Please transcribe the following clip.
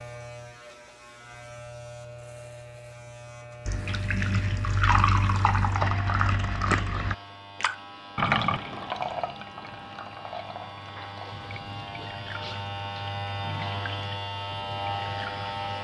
(no speech)